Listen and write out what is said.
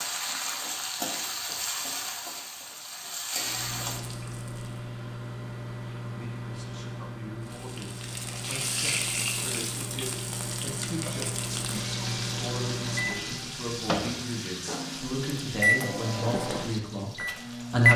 Look at today, I went off at 3 o'clock. And